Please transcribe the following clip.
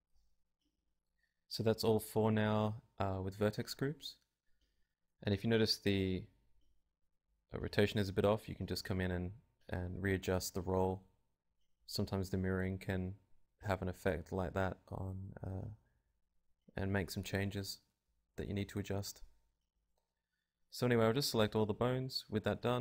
So that's all for now with vertex groups. And if you notice the rotation is a bit off, you can just come in and readjust the roll. Sometimes the mirroring can have an effect like that on and make some changes that you need to adjust. So anyway, I'll just select all the bones with that done.